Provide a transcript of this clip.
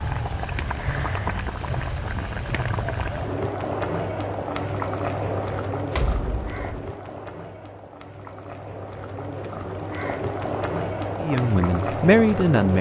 Young women, married and unmarried.